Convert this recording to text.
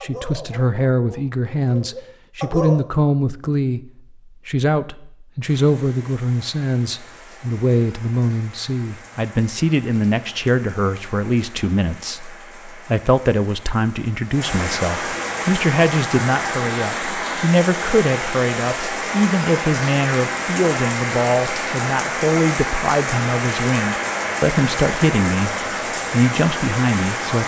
She twisted her hair with eager hands. She put in the comb with glee. She's out, and she's over the glittering sands and away to the moaning sea. I'd been seated in the next chair to hers for at least 2 minutes. I felt that it was time to introduce myself. Mr. Hedges did not hurry up. He never could have hurried up, even if his manner of fielding the ball had not wholly deprived him of his wind. Let him start hitting me, and he jumps behind me so I